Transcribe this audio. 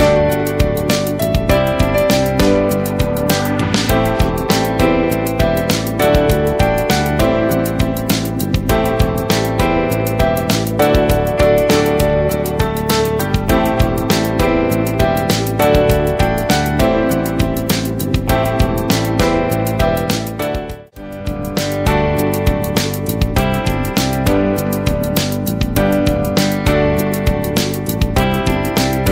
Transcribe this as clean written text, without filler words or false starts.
(no speech)